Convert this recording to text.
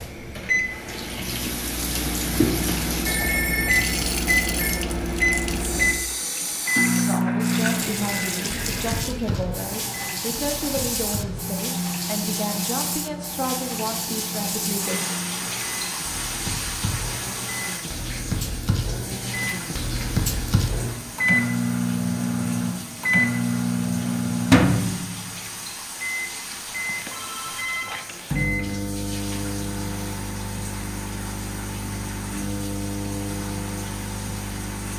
Just to temporary, returned to the lead on stage and began jumping and striking one feet rapidly.